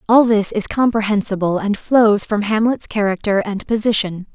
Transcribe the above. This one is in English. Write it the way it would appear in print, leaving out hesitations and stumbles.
All this is comprehensible and flows from Hamlet's character and position.